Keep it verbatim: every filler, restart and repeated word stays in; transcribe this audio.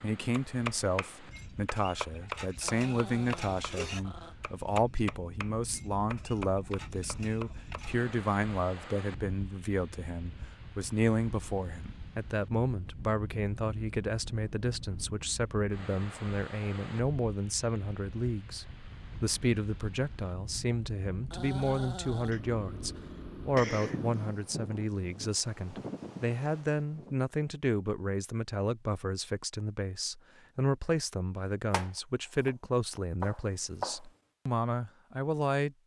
He came to himself Natasha, that same living Natasha whom, of all people, he most longed to love with this new, pure divine love that had been revealed to him, was kneeling before him. At that moment, Barbicane thought he could estimate the distance which separated them from their aim at no more than seven hundred leagues. The speed of the projectile seemed to him to be more than two hundred yards, or about one hundred seventy leagues a second. They had then nothing to do but raise the metallic buffers fixed in the base, and replace them by the guns, which fitted closely in their places. Mamma, I will lie